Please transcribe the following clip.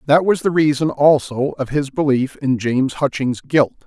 That was the reason also of his belief in James Hutchings' guilt.